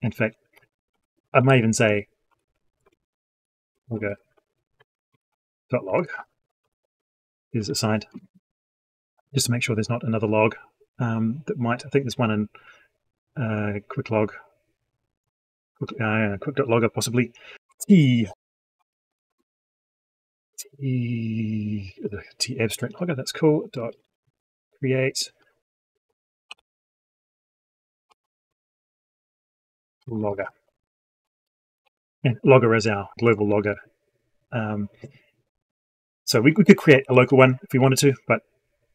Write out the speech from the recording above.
In fact, I might even say, we'll go .log is assigned, just to make sure there's not another log that might, I think there's one in quick.log possibly. T abstract logger, that's cool. Dot create logger, and logger is our global logger. So we could create a local one if we wanted to, but